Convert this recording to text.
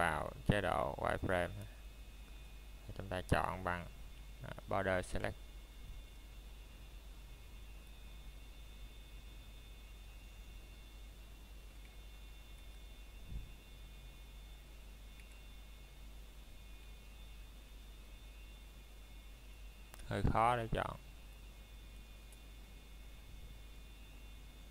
vào chế độ wireframe, chúng ta chọn bằng border select. Hơi khó để chọn.